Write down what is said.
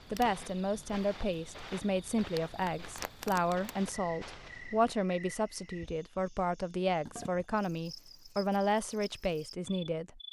The best and most tender paste is made simply of eggs, flour and salt. Water may be substituted for part of the eggs for economy or when a less rich paste is needed.